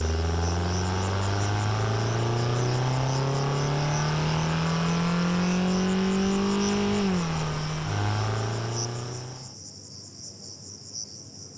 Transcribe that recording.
(no speech)